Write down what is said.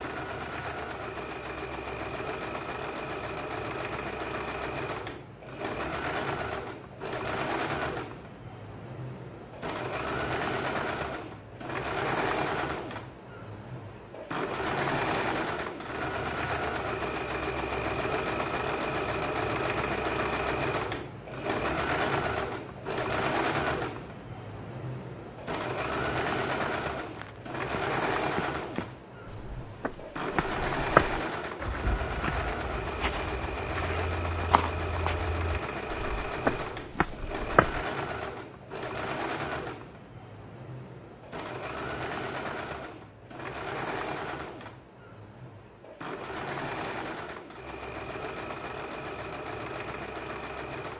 (no speech)